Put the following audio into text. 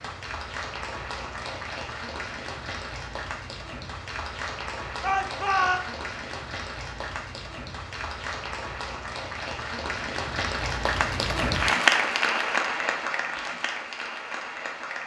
(no speech)